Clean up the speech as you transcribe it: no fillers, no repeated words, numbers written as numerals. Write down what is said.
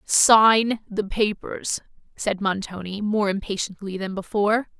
"Sign the papers," said Montoni, more impatiently than before.